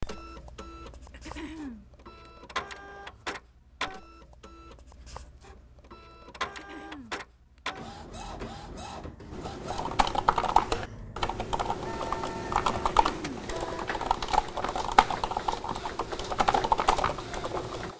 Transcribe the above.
(no speech)